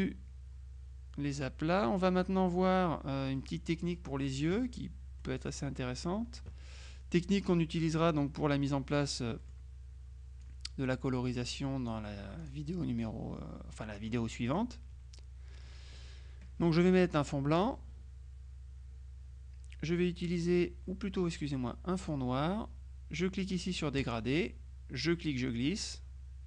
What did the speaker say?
les aplats. On va maintenant voir une petite technique pour les yeux qui peut être assez intéressante. Technique qu'on utilisera donc pour la mise en place de la colorisation dans la vidéo la vidéo suivante. Donc je vais mettre un fond blanc. Je vais utiliser, ou plutôt, excusez-moi, un fond noir. Je clique ici sur dégrader. Je clique, je glisse.